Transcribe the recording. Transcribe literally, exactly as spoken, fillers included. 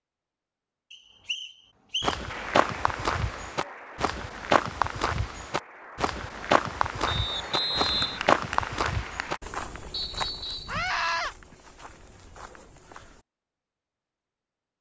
(no speech)